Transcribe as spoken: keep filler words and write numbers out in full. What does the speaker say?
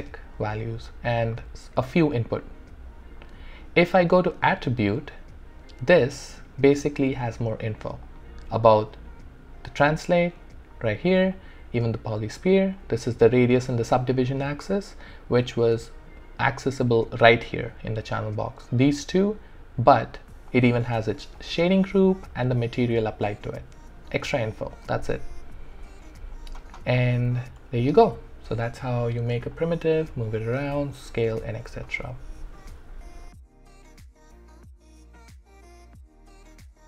values and a few input. If I go to attribute, this basically has more info about the translate right here, even the polysphere. This is the radius and the subdivision axis, which was accessible right here in the channel box. These two, but it even has its shading group and the material applied to it. Extra info, that's it. And there you go. So that's how you make a primitive, move it around, scale, and et cetera.